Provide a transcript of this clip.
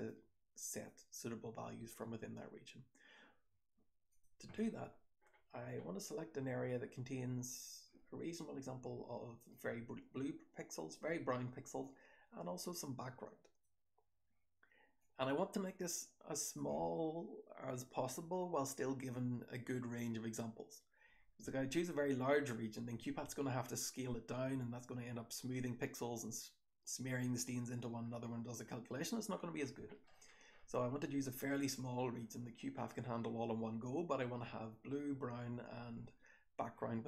set suitable values from within that region. To do that, I want to select an area that contains a reasonable example of very blue pixels, very brown pixels, and also some background. And I want to make this as small as possible while still given a good range of examples. Because if I choose a very large region, then QuPath's going to have to scale it down, and that's going to end up smoothing pixels and smearing the stains into one another when it does a calculation. It's not going to be as good. So I want to use a fairly small region that QuPath can handle all in one go, but I want to have blue, brown, and background